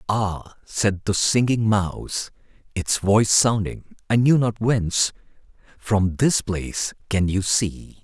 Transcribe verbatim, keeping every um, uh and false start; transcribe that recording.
"Ah," said the Singing Mouse, its voice sounding I knew not whence, "from this place can you see